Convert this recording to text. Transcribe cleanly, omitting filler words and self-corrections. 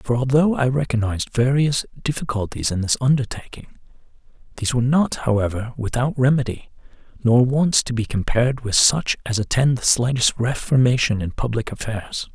For although I recognized various difficulties in this undertaking, these were not, however, without remedy, nor once to be compared with such as attend the slightest reformation in public affairs.